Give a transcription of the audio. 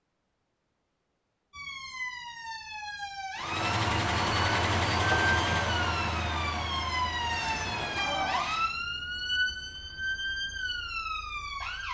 (no speech)